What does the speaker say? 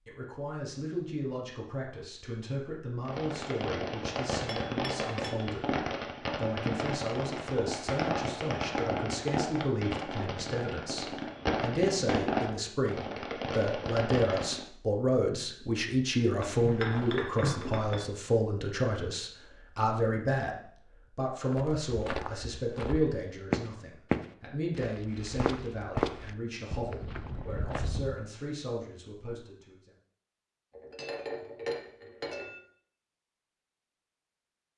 It requires little geological practice to interpret the marvellous story which this synopsis unfolded, though I confess I was at first so much astonished that I could scarcely believe the plainest evidence. I dare say, in the spring, the laderas, or roads, which each year are formed anew across the piles of fallen detritus, are very bad, but from what I saw, I suspect the real danger is nothing. At midday we descended the valley and reached a hovel, where an officer and 3 soldiers were posted to